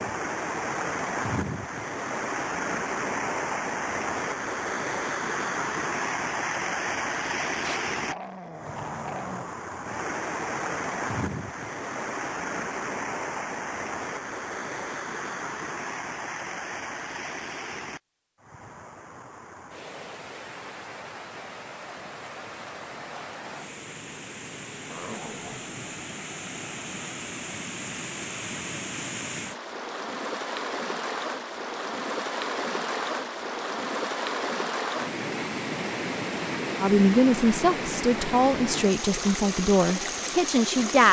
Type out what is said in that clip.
Bobby McGinnis himself stood tall and straight just inside the door. Kitchen, she dabbed.